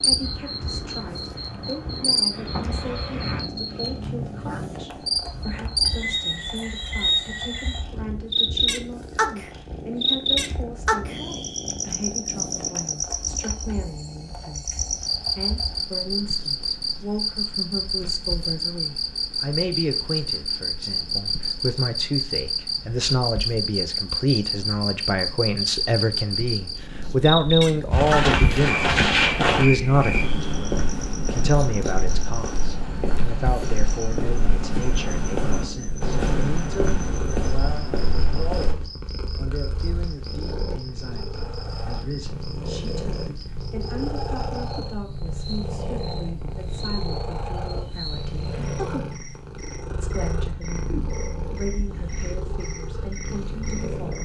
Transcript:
Having kept his stride, Hope now had been safely past a full-toothed crouch. Perhaps Thurston, seeing the clouds, had taken it for granted that she would not come, and he had therefore stayed home. A heavy drop of rain struck Marian in the face, and, for an instant, woke her from her blissful reverie. I may be acquainted, for example, with my toothache, and this knowledge may be as complete as knowledge by acquaintance ever can be, without knowing all the beginnings. Who is not acquainted can tell me about its cause, and without therefore knowing its nature and making sense. Under a feeling of deep anxiety, had risen. She turned, and under cover of the darkness moved swiftly but silently through the locality. Exclaimed Jacqueline, bringing her pale fingers and pointing to the fall.